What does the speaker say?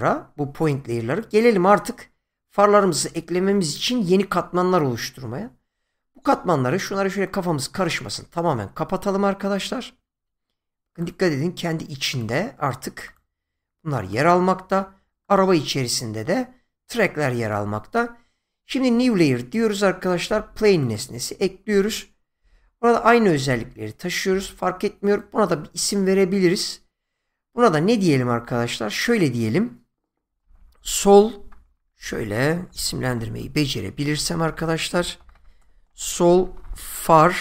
bu point layer'ları. Gelelim artık farlarımızı eklememiz için yeni katmanlar oluşturmaya. Bu katmanları şunları şöyle kafamız karışmasın tamamen kapatalım arkadaşlar. Dikkat edin kendi içinde artık bunlar yer almakta. Araba içerisinde de trackler yer almakta. Şimdi new layer diyoruz arkadaşlar. Plane nesnesi ekliyoruz. Burada aynı özellikleri taşıyoruz. Fark etmiyor. Buna da bir isim verebiliriz. Buna da ne diyelim arkadaşlar? Şöyle diyelim. Sol, şöyle isimlendirmeyi becerebilirsem arkadaşlar. Sol far